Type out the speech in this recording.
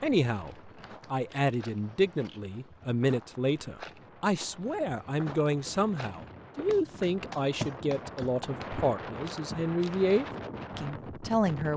Anyhow, I added indignantly a minute later, I swear I'm going somehow. Do you think I should get a lot of partners as Henry VIII? Telling her